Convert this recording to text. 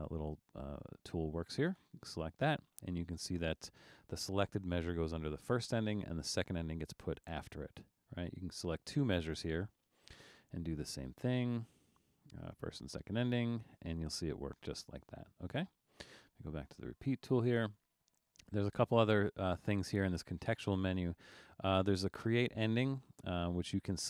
little tool works here. Select that, and you can see that the selected measure goes under the first ending and the second ending gets put after it, right? You can select 2 measures here and do the same thing, first and second ending, and you'll see it work just like that, okay? Go back to the repeat tool here. There's a couple other things here in this contextual menu. There's a create ending, which you can